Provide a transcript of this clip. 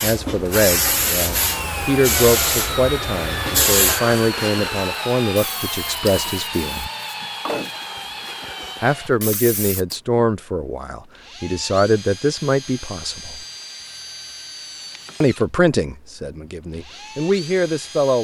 As for the Reds, well, Peter groped for quite a time before he finally came upon a formula which expressed his feeling. After McGivney had stormed for a while, he decided that this might be possible. "Money for printing," said McGivney, "and we hear this fellow